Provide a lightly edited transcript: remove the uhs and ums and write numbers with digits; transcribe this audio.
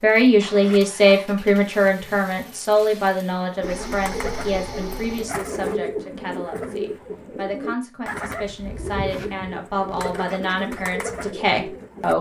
Very usually he is saved from premature interment solely by the knowledge of his friends that he has been previously subject to catalepsy, by the consequent suspicion excited, and, above all, by the non-appearance of decay.